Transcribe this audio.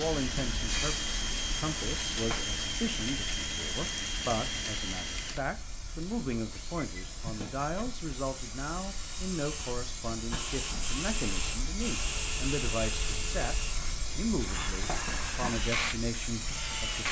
all intents and purposes, the compass was as efficient as before, but, as a matter of fact, the moving of the pointers upon the dials resulted now in no corresponding shift of the mechanism beneath, and the device was set, immovably, upon a destination of the